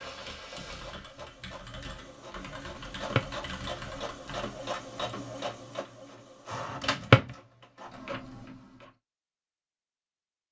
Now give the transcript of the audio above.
(no speech)